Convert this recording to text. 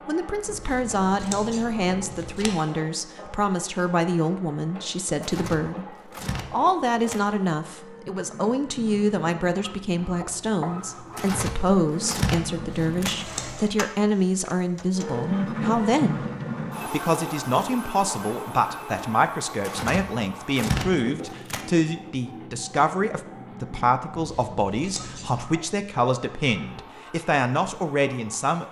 When the Princess Parizade held in her hands the 3 wonders promised her by the old woman, she said to the bird, "All that is not enough. It was owing to you that my brothers became black stones." "And suppose," answered the dervish, "that your enemies are invisible. How then?" "Because it is not impossible, but that microscopes may at length be improved to the discovery of the particles of bodies on which their colours depend, if they are not already in some